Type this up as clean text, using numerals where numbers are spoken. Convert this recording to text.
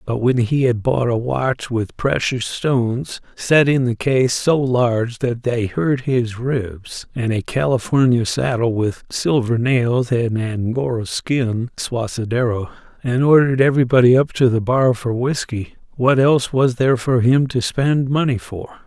But when he had bought a watch with precious stones, set in the case so large that they hurt his ribs, and a California saddle with silver nails and Angora skin suasadero, and ordered everybody up to the bar for whiskey, what else was there for him to spend money for?